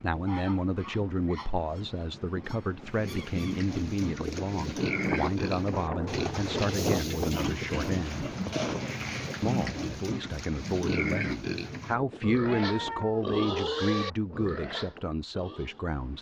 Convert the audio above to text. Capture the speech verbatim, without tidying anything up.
Now and then one of the children would pause as the recovered thread became inconveniently long, wind it on the bobbin, and start again with another short end. Small, at least I can afford to lend. How few in this cold age of greed do good except on selfish grounds.